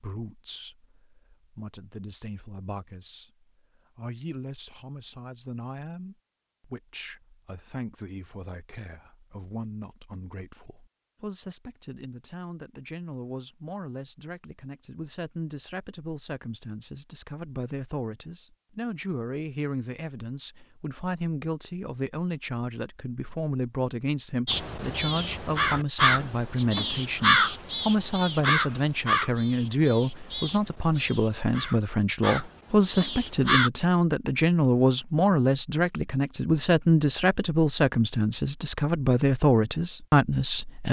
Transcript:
"Brutes!" muttered the disdainful Abacus, "are ye less homicides than I am?" "Which, I thank thee for thy care of one not ungrateful." It was suspected in the town that the General was more or less directly connected with certain disreputable circumstances discovered by the authorities. No jury, hearing the evidence, would find him guilty of the only charge that could be formally brought against him, the charge of homicide by premeditation. Homicide by misadventure occurring in a duel was not a punishable offence by the French law. It was suspected in the town that the General was more or less directly connected with certain disreputable circumstances discovered by the authorities.